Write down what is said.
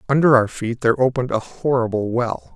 Under our feet there opened a horrible well.